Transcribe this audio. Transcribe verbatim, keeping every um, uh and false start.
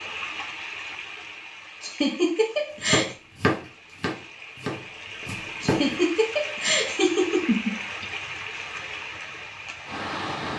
(no speech)